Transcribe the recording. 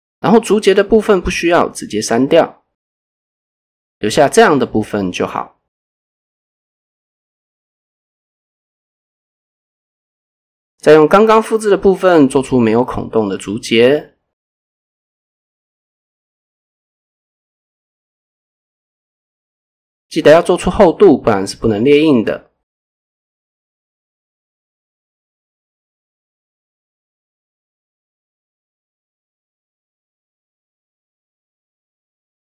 然后竹节的部分不需要，直接删掉，留下这样的部分就好。再用刚刚复制的部分做出没有孔洞的竹节，记得要做出厚度，不然是不能列印的。